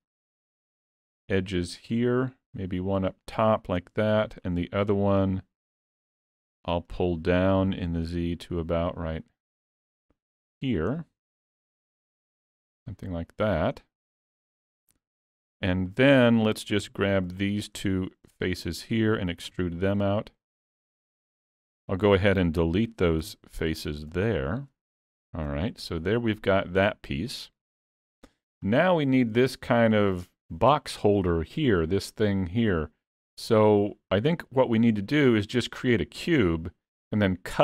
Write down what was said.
edges here, maybe one up top like that, and the other one I'll pull down in the Z to about right here, something like that. And then let's just grab these two faces here and extrude them out. I'll go ahead and delete those faces there. All right, so there we've got that piece. Now we need this kind of box holder here, this thing here. So I think what we need to do is just create a cube and then cut